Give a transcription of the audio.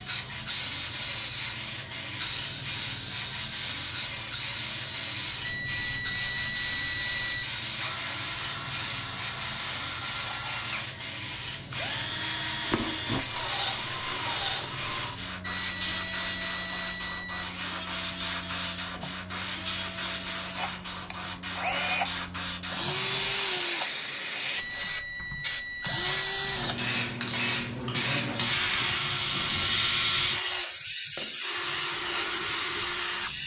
(no speech)